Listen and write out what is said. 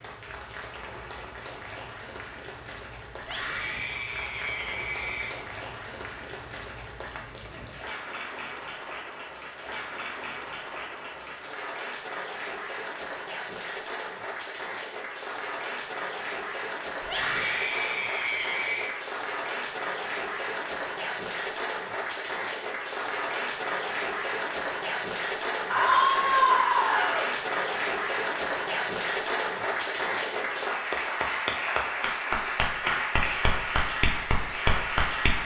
(no speech)